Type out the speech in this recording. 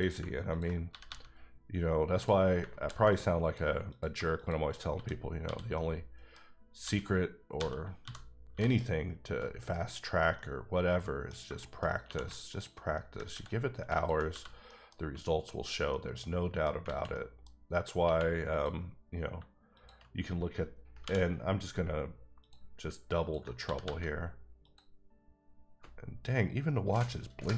crazy. And I mean, you know, that's why I probably sound like a jerk when I'm always telling people, you know, the only secret or anything to fast track or whatever is just practice. Just practice. You give it the hours, the results will show. There's no doubt about it. That's why, you know, you can look at, and I'm just gonna double the trouble here. And dang, even the watch is blinking.